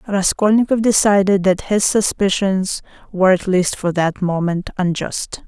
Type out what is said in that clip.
Raskolnikov decided that his suspicions were, at least for that moment, unjust.